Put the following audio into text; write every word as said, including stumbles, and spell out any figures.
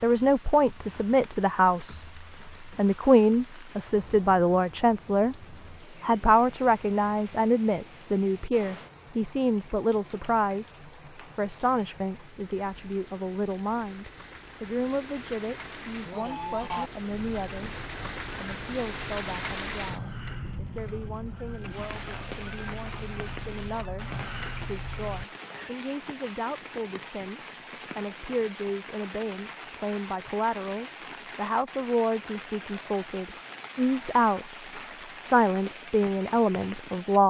there was no point to submit to the House, and the Queen, assisted by the Lord Chancellor, had power to recognize and admit the new peer. He seemed but little surprised, for astonishment is the attribute of a little mind. The groom of the gibbet used one foot and then the other, and the heels fell back on the ground. If there be one thing in the world which can be more hideous than another, 'tis joy. In cases of doubtful descent, and of peerages in abeyance claimed by collaterals, the House of Lords must be consulted, oozed out, silence being an element of law.